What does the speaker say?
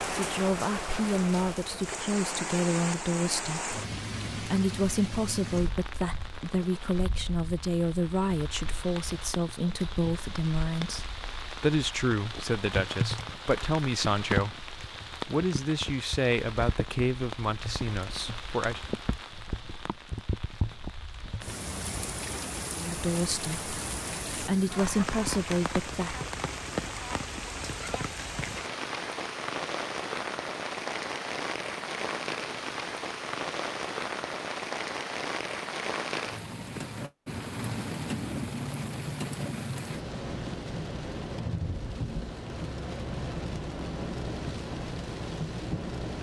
We drove up, he and Margot stood close together on the doorstep, and it was impossible but that the recollection of the day of the riot should force itself into both their minds. "That is true," said the Duchess. "But tell me, Sancho, what is this you say about the cave of Montesinos? For I..." On the doorstep, and it was impossible but that...